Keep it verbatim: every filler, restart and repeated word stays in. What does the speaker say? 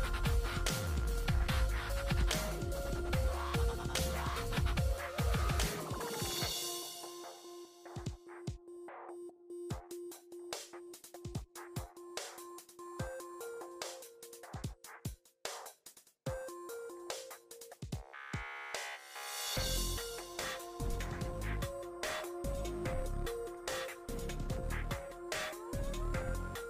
(no speech)